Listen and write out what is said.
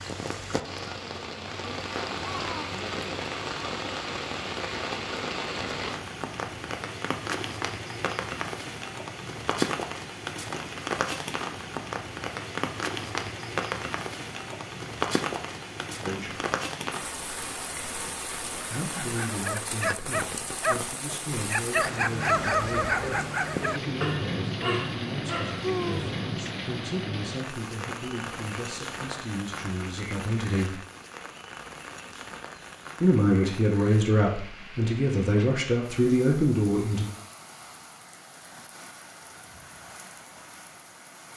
In a moment he had raised her up, and together they rushed out through the open door into